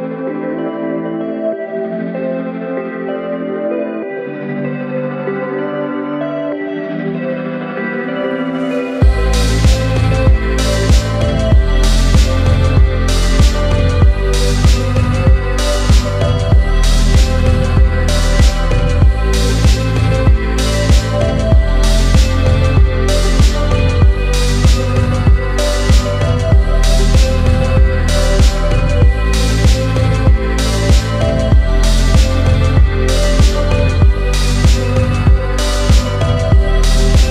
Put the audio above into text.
(no speech)